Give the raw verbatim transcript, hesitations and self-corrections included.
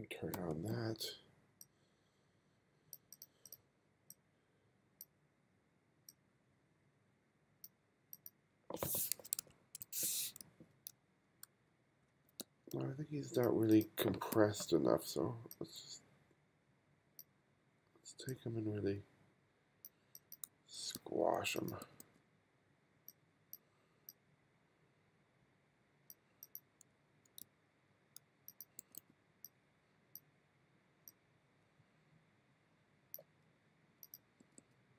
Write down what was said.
Turn on that. Well, I think he's not really compressed enough, so let's just let's take him and really squash him.